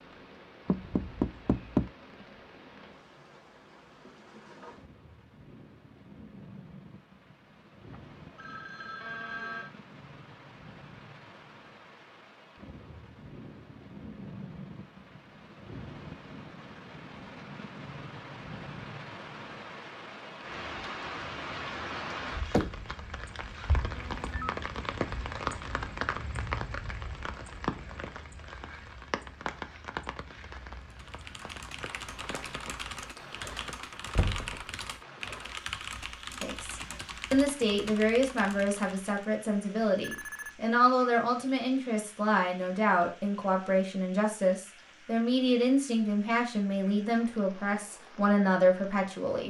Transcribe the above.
In the state, the various members have a separate sensibility, and although their ultimate interests lie, no doubt, in cooperation and justice, their immediate instinct and passion may lead them to oppress one another perpetually.